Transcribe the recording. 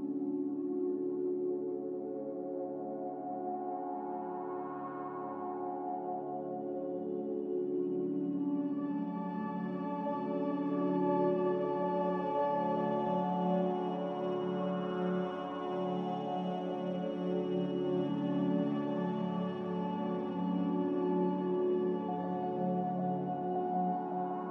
(no speech)